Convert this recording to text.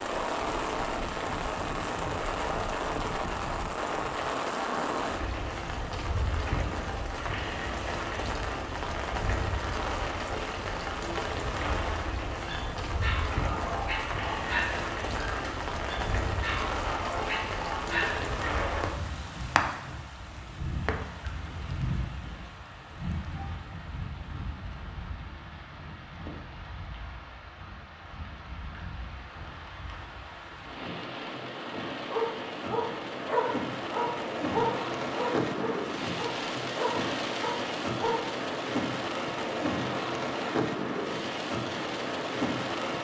(no speech)